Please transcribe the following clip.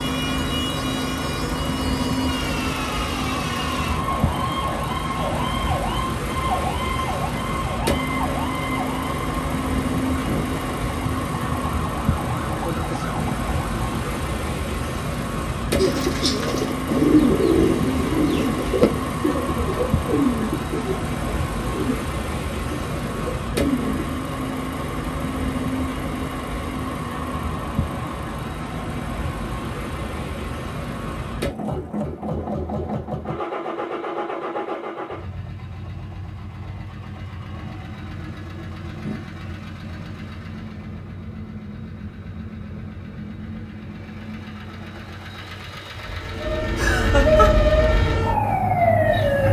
(no speech)